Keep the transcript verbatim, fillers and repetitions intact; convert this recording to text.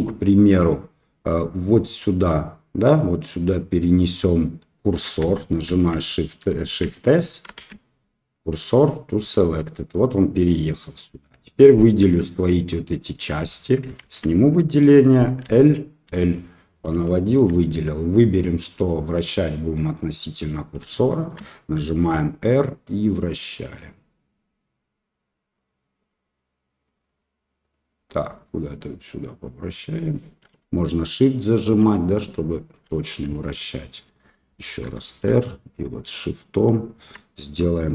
к примеру, вот сюда, да, вот сюда перенесем курсор, нажимаю Shift-S, курсор to selected. Вот он переехал сюда. Теперь выделю свои вот эти части, сниму выделение, L, L, понаводил, выделил. Выберем, что вращать будем относительно курсора, нажимаем R и вращаем. Так, куда-то вот сюда повращаем. Можно Shift зажимать, да, чтобы точно вращать. Еще раз R и вот Shift сделаем